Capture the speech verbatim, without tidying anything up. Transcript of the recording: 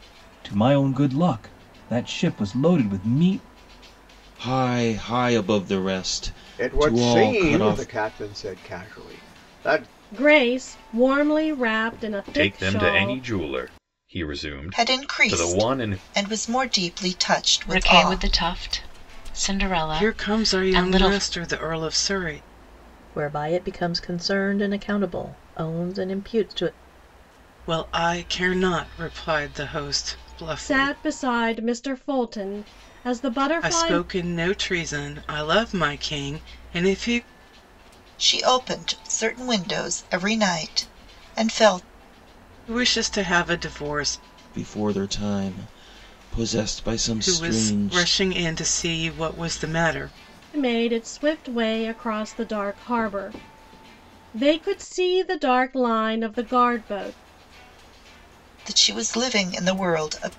To my own good luck, that ship was loaded with meat. High, high above the rest. It would seem, the captain said casually, that Grace, warmly wrapped in a thick Take them shawl, to any jeweler, he resumed, had increased, to the one and, and was more deeply touched with Riquet awe. With the Tuft, Cinderella, Here comes our young little master, the Earl of Surrey. Whereby it becomes concerned and accountable, owns and imputes to it. Well, I care not, replied the host, bluffly. Sat beside Mister Fulton, as the butterfly... I spoke in no treason. I love my king, and if he... She opened certain windows every night, and felt... He wishes to have a divorce. Before their time, possessed by some who strange... Who was rushing in to see what was the matter. Made its swift way across the dark harbor. They could see the dark line of the guard boat. That she was living in the world of